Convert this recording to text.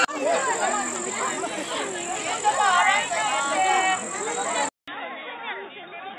(no speech)